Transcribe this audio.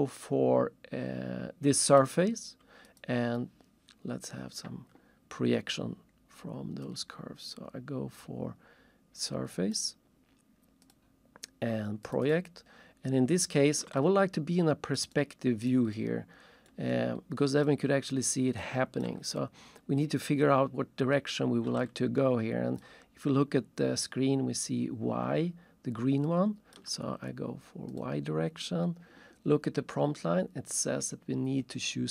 for this surface, and let's have some projection from those curves. So I go for surface and project, and in this case I would like to be in a perspective view here, because then we could actually see it happening. So we need to figure out what direction we would like to go here, and if we look at the screen we see Y, the green one. So I go for Y direction. Look at the prompt line, it says that we need to choose